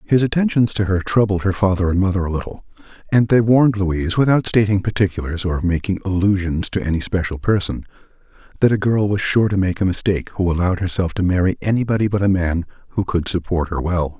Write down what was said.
His attentions to her troubled her father and mother a little, and they warned Louise, without stating particulars or making allusions to any special person, that a girl was sure to make a mistake who allowed herself to marry anybody but a man who could support her well.